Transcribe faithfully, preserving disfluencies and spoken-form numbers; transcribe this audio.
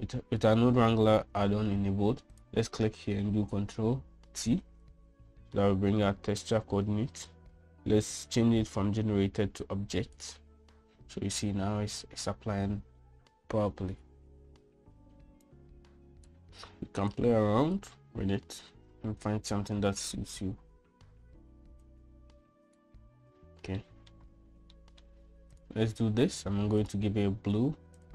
with, with our Node Wrangler add-on enabled, let's click here and do Control T. That will bring our texture coordinate. Let's change it from generated to object. So you see now it's, it's applying properly. You can play around with it and find something that suits you. Okay, let's do this. I'm going to give it a blue